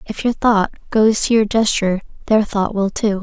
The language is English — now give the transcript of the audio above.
If your thought goes to your gesture, their thought will too.